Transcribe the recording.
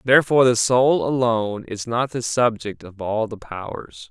Therefore the soul alone is not the subject of all the powers.